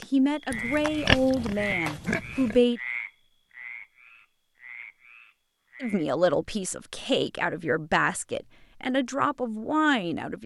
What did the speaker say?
he met a gray old man who bade, "Give me a little piece of cake out of your basket and a drop of wine out of